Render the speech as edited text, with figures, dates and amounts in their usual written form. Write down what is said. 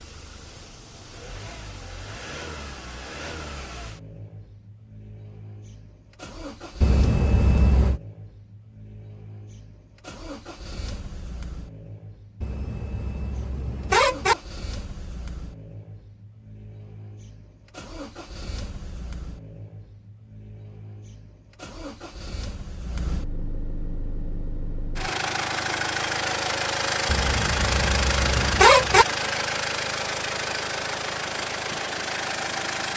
(no speech)